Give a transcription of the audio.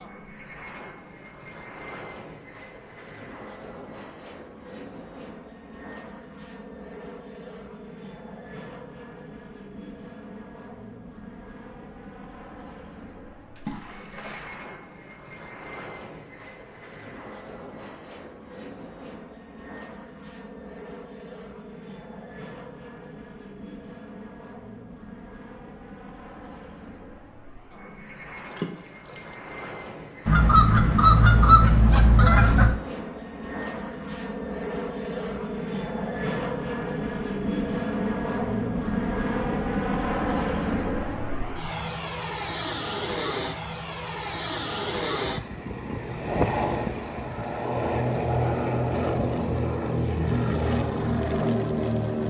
(no speech)